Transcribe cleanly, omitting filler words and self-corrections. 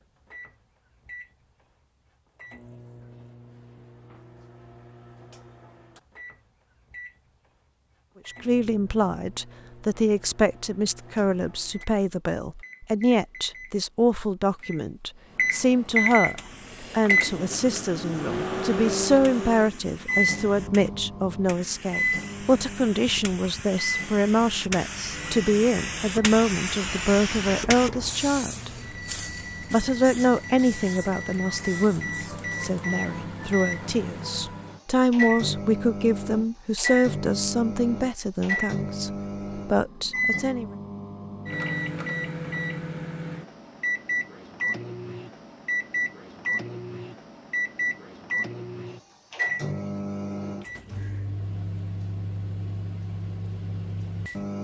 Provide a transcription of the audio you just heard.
which clearly implied that he expected Mr. Curelabs to pay the bill, and yet this awful document seemed to her and to her sisters-in-law to be so imperative as to admit of no escape. What a condition was this for a marchioness to be in at the moment of the birth of her eldest child? "But I don't know anything about the nasty woman," said Mary through her tears. "Time was we could give them who served us something better than thanks. But at any rate..."